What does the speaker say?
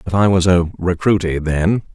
If I was a recruitee then,